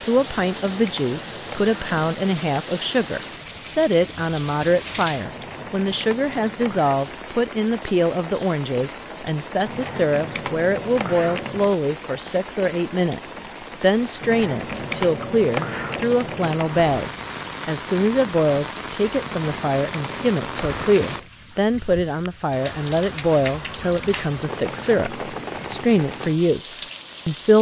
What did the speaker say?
To a pint of the juice, put 1.5 pounds of sugar. Set it on a moderate fire. When the sugar has dissolved, put in the peel of the oranges and set the syrup where it will boil slowly for 6 or 8 minutes. Then strain it till clear through a flannel bag. As soon as it boils, take it from the fire and skim it till clear. Then put it on the fire and let it boil till it becomes a thick syrup. Strain it for use. And fill